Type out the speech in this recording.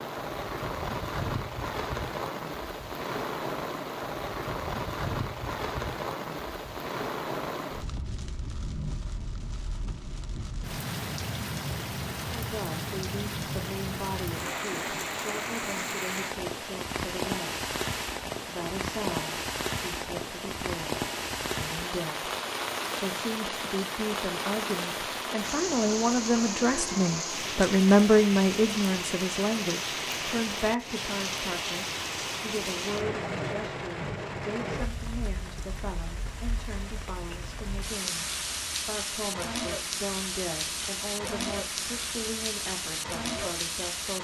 They reached the main body of the creek shortly after they had paid camp for the night. Without a sound, he slipped to the floor, lying dead. There seemed to be deep an argument, and finally one of them addressed me, but remembering my ignorance of his language, turned back to Tarn's partner, who with a word and a gesture gave some command to the fellow, and turned to follow us from within. Our Thomas was stone dead, and all the more Herculean efforts on the part of that